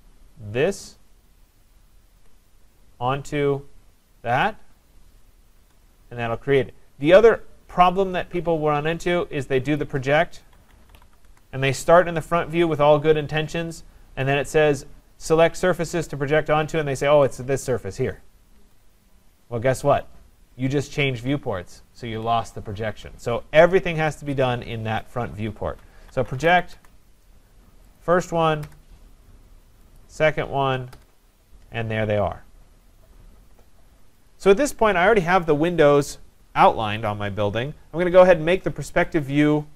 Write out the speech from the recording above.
this onto that, and that'll create it. The other problem that people will run into is they do the project, and they start in the front view with all good intentions, and then it says select surfaces to project onto, and they say, oh, it's this surface here. Well, guess what? You just changed viewports, so you lost the projection. So everything has to be done in that front viewport. So project, first one, second one, and there they are. So at this point, I already have the windows outlined on my building. I'm going to go ahead and make the perspective view